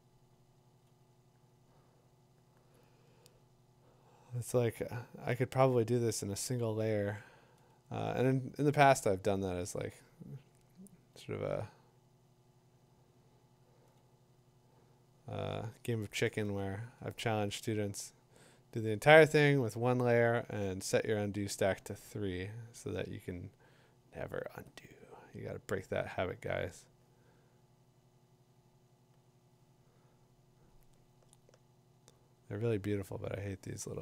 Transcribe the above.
It's like I could probably do this in a single layer. And in the past I've done that as like sort of a game of chicken where I've challenged students, do the entire thing with one layer and set your undo stack to 3 so that you can never undo. You got to break that habit, guys. They're really beautiful, but I hate these little